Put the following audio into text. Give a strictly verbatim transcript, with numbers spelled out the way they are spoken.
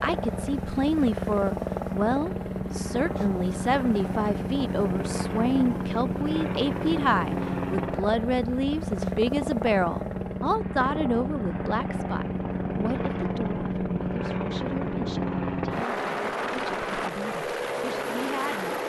I could see plainly for, well, certainly seventy-five feet over swaying kelpweed eight feet high, with blood-red leaves as big as a barrel, all dotted over with black spots. What if the door of her mother's room should open shut? Which we had